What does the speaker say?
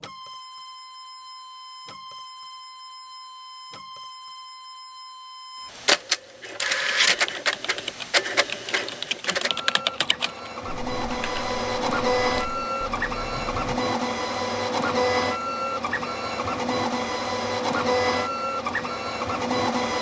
(no speech)